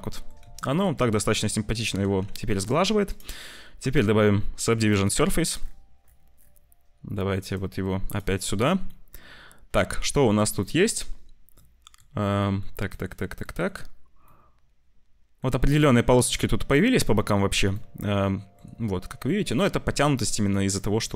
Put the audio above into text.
вот. Оно так достаточно симпатично его теперь сглаживает. Теперь добавим Subdivision Surface. Давайте вот его опять сюда. Так, что у нас тут есть? Так. Вот определенные полосочки тут появились по бокам вообще. Вот, как вы видите. Но это потянутость именно из-за того, что